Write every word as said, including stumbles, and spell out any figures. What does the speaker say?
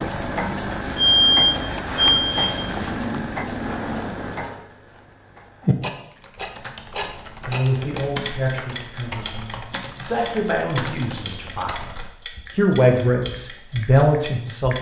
It was the old Patrick conversion. Exactly my own views, Mister Bachman. Here Wag rose, balancing himself